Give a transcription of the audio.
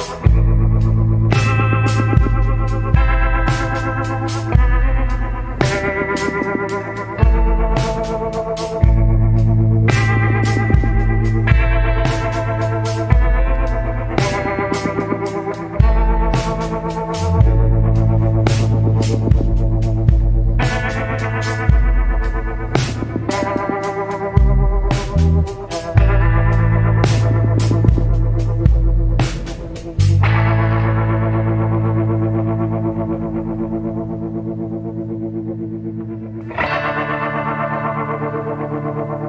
(no speech)